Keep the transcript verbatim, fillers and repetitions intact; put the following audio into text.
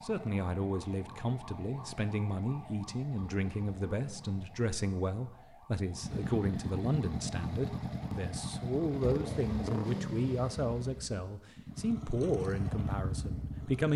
Certainly I had always lived comfortably, spending money, eating and drinking of the best, and dressing well, that is, according to the London standard. Yes, all those things in which we ourselves excel seem poor in comparison, becoming